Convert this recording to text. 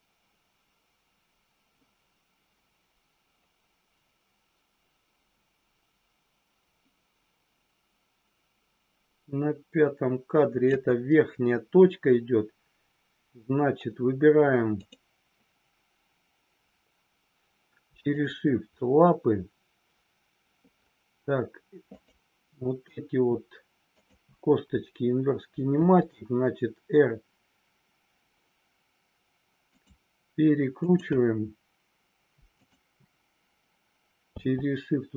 На пятом кадре это верхняя точка идет. Значит, выбираем через Shift лапы. Так, вот эти вот косточки Inverse Kinematic, значит, R перекручиваем через Shift